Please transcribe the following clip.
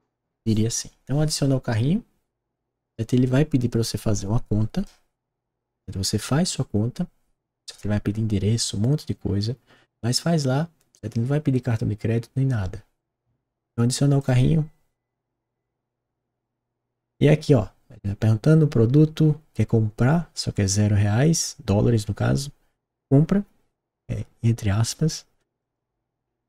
Iria assim. Então, adicionar o carrinho. Ele vai pedir para você fazer uma conta. Então, você faz sua conta. Você vai pedir endereço, um monte de coisa. Mas faz lá. Você não vai pedir cartão de crédito nem nada. Então, adicionar o carrinho. E aqui, ó. Perguntando o produto. Quer comprar. Só que é R$0. Dólares no caso. Compra. Entre aspas.